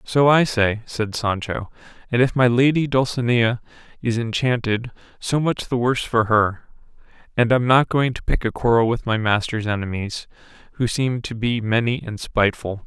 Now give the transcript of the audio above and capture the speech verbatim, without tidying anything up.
So I say, said Sancho, and if my lady Dulcinea is enchanted, so much the worse for her. And I'm not going to pick a quarrel with my master's enemies, who seem to be many and spiteful.